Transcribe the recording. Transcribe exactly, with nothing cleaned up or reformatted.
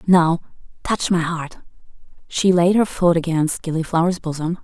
Now, touch my heart." She laid her foot against Gilliflower's bosom,